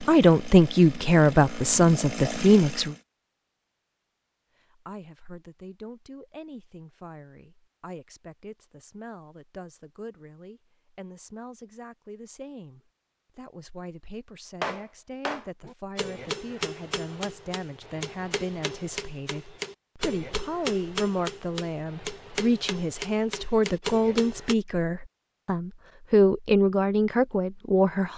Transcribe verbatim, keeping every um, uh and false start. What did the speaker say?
I don't think you'd care about the Sons of the Phoenix. I have heard that they don't do anything fiery. I expect it's the smell that does the good, really, and the smell's exactly the same. That was why the paper said next day that the fire at the theater had done less damage than had been anticipated. Pretty Polly, remarked the lamb, reaching his hands toward the golden speaker. Um, who, in regarding Kirkwood, wore her